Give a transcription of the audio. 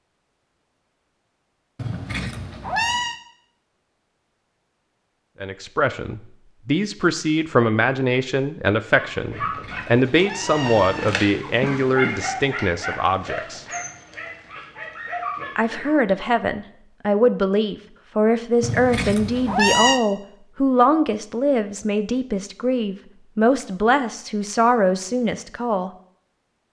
and expression. These proceed from imagination and affection, and abate somewhat of the angular distinctness of objects. I've heard of heaven, I would believe, for if this earth indeed be all, who longest lives may deepest grieve, most blessed who sorrows soonest call.